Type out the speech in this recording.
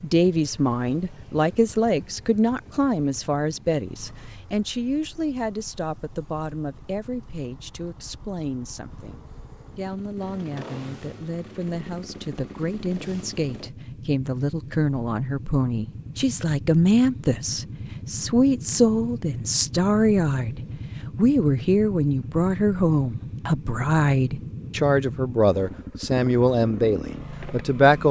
Davy's mind, like his legs, could not climb as far as Betty's, and she usually had to stop at the bottom of every page to explain something. Down the long avenue that led from the house to the great entrance gate came the Little Colonel on her pony. "She's like Amanthis, sweet-souled and starry-eyed. We were here when you brought her home, a bride." In charge of her brother, Samuel M. Bailey, a tobacco